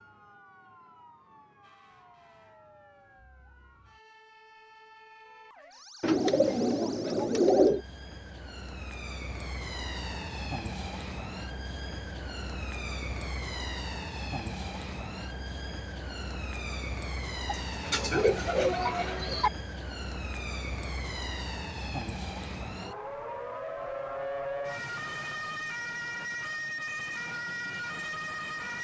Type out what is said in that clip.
(no speech)